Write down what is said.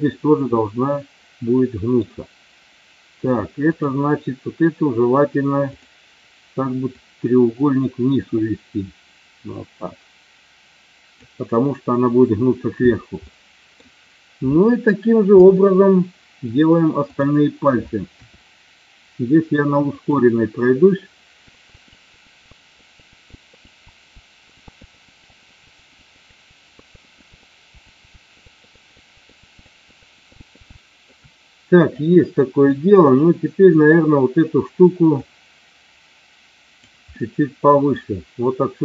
здесь тоже должна будет гнуться. Так, это значит, вот эту желательно как бы треугольник вниз увести. Вот так. Потому что она будет гнуться кверху. Ну и таким же образом делаем остальные пальцы. Здесь я на ускоренной пройдусь. Так, есть такое дело. Ну теперь, наверное, вот эту штуку чуть-чуть повыше. Вот отсюда.